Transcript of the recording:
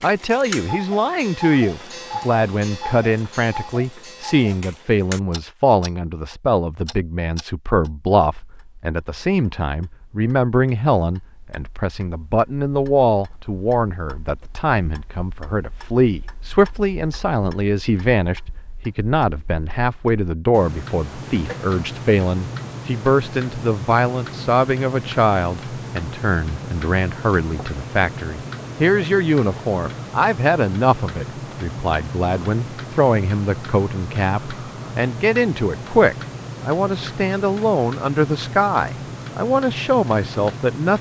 I tell you, he's lying to you," Gladwin cut in frantically, seeing that Phelan was falling under the spell of the big man's superb bluff, and at the same time remembering Helen and pressing the button in the wall to warn her that the time had come for her to flee. Swiftly and silently as he vanished, he could not have been halfway to the door before the thief urged Phelan. She burst into the violent sobbing of a child and turned and ran hurriedly to the factory. "Here's your uniform. I've had enough of it," replied Gladwin, throwing him the coat and cap. "And get into it, quick. I want to stand alone under the sky. I want to show myself that nothing